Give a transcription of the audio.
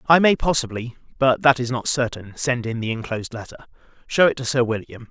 I may possibly, but that is not certain, send in the enclosed letter. Show it to Sir William.